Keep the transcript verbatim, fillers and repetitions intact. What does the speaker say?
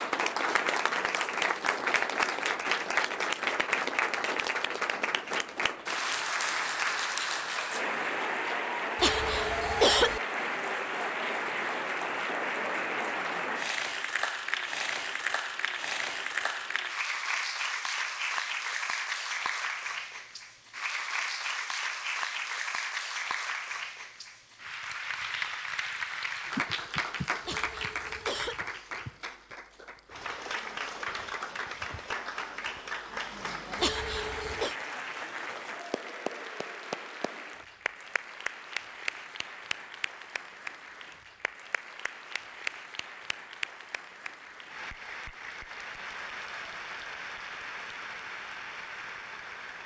(no speech)